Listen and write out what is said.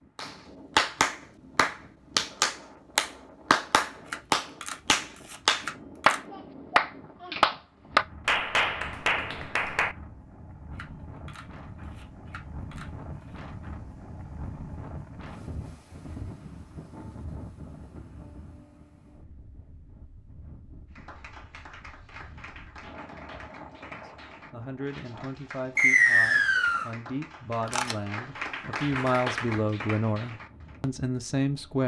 125 feet high on deep bottom land, a few miles below Glenora. In the same square